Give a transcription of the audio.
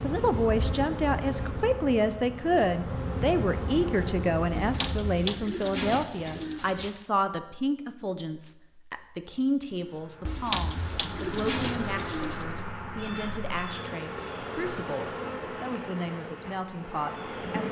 The little boys jumped out as quickly as they could. They were eager to go and ask the lady from Philadelphia. I just saw the pink effulgence, the cane tables, the palms, the glow-green matchmakers, the indented ashtrays. Crucible, that was the name of his melting pot, and